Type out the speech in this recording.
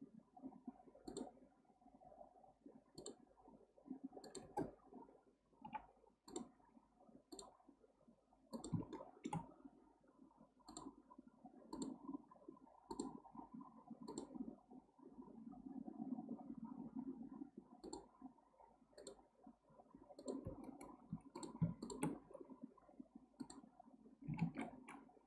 (no speech)